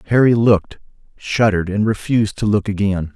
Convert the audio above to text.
Harry looked, shuddered, and refused to look again.